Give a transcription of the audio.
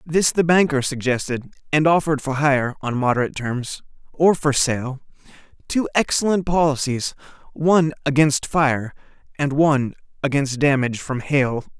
This the banker suggested and offered for hire on moderate terms, or for sale, 2 excellent policies, one against fire and one against damage from hail